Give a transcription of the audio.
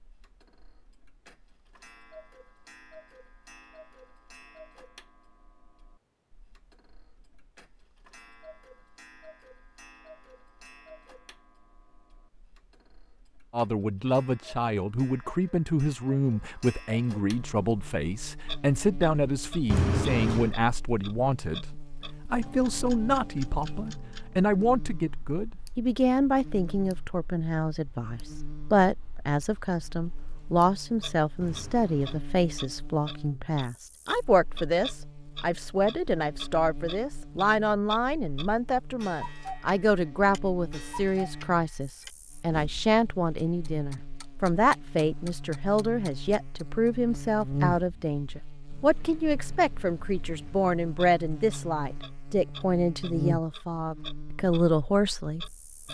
Father would love a child who would creep into his room with angry, troubled face and sit down at his feet, saying when asked what he wanted, "I feel so naughty, Papa, and I want to get good." He began by thinking of Torpenhow's advice, but, as of custom, lost himself in the study of the faces flocking past. "I've worked for this. I've sweated and I've starved for this, line on line and month after month. I go to grapple with a serious crisis, and I shan't want any dinner. From that fate, Mr. Helder has yet to prove himself out of danger." "What can you expect from creatures born and bred in this light?" Dick pointed to the yellow fog, a little hoarsely.